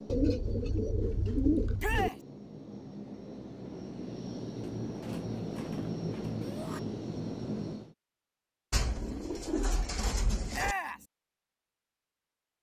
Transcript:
Good!